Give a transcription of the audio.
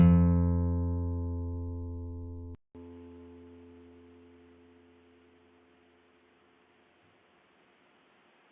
(no speech)